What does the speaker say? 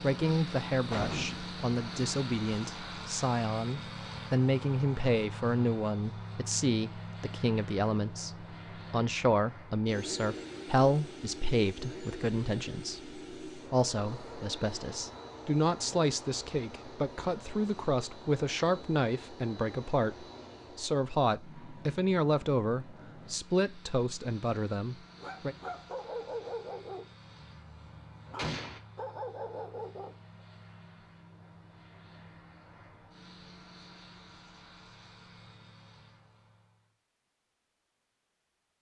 breaking the hairbrush on the disobedient Scion, then making him pay for a new one. At sea, the king of the elements. On shore, a mere serf. Hell is paved with good intentions. Also, asbestos. Do not slice this cake, but cut through the crust with a sharp knife and break apart. Serve hot. If any are left over, split, toast, and butter them.